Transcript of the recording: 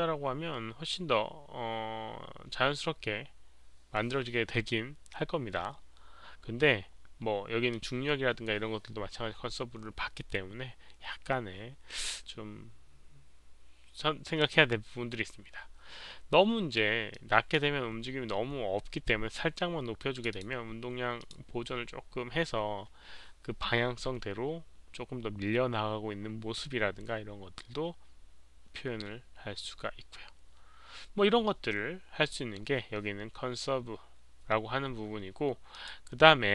라고 하면 훨씬 더 자연스럽게 만들어지게 되긴 할 겁니다. 근데 뭐 여기는 중력이라든가 이런 것들도 마찬가지 컨서브를 받기 때문에 약간의 좀 생각해야 될 부분들이 있습니다. 너무 이제 낮게 되면 움직임이 너무 없기 때문에 살짝만 높여주게 되면 운동량 보존을 조금 해서 그 방향성대로 조금 더 밀려나가고 있는 모습이라든가 이런 것들도 표현을 할 수가 있고요. 뭐 이런 것들을 할 수 있는 게 여기는 컨서브라고 하는 부분이고, 그 다음에